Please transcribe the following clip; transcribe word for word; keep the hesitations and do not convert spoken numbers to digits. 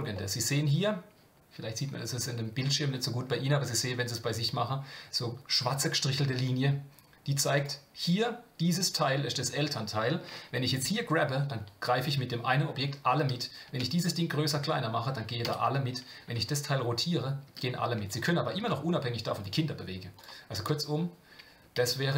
Ende. Sie sehen hier, vielleicht sieht man das jetzt in dem Bildschirm nicht so gut bei Ihnen, aber Sie sehen, wenn Sie es bei sich machen, so schwarze gestrichelte Linie. Die zeigt, hier, dieses Teil ist das Elternteil. Wenn ich jetzt hier grabbe, dann greife ich mit dem einen Objekt alle mit. Wenn ich dieses Ding größer, kleiner mache, dann gehen da alle mit. Wenn ich das Teil rotiere, gehen alle mit. Sie können aber immer noch unabhängig davon die Kinder bewegen. Also kurzum, das wäre